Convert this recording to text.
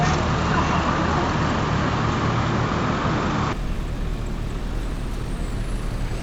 (no speech)